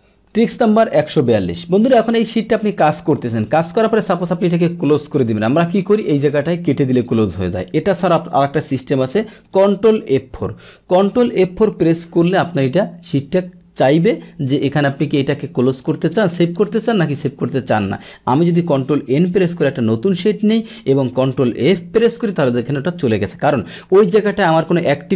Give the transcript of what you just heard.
Tricks number 142 বন্ধুরা এখন এই শীটটা আপনি কাজ করতেছেন, কাজ করার পরে সাপোজ আপনি এটাকে ক্লোজ করে দিবেন। আমরা কি করি, এই জায়গাটায় কেটে দিলে ক্লোজ হয়ে যায়। এটা স্যার আরেকটা সিস্টেম আছে, কন্ট্রোল F4 প্রেস করলে আপনার এটা শীটটা চাইবে যে এখানে আপনি কি এটাকে ক্লোজ করতে চান, সেভ করতে চান নাকি সেভ করতে চান না। আমি যদি কন্ট্রোল N প্রেস করে একটা নতুন শীট নেই এবং কন্ট্রোল F প্রেস করি তাহলে এখানে ওটা চলে গেছে, কারণ ওই জায়গাটায় আমার কোনো অ্যাক্টিভ